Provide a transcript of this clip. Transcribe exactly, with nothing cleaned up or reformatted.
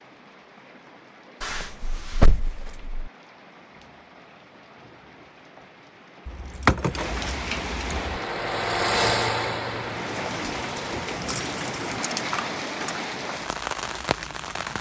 (no speech)